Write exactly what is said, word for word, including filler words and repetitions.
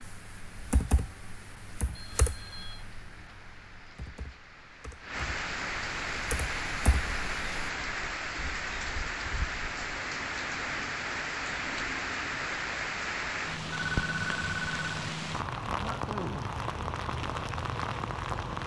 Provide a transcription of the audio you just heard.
(no speech)